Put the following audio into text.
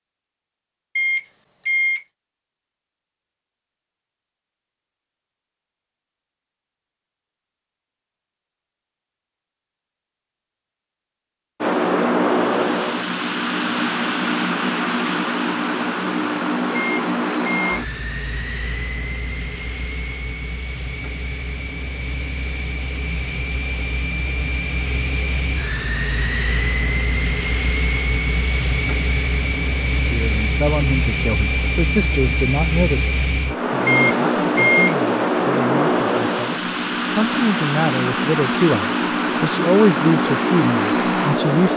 Fell on him to kill him. Her sisters did not notice it. But when the apple continued to remark of herself, something is the matter with little 2 Eyes, for she always leaves her food now, and she used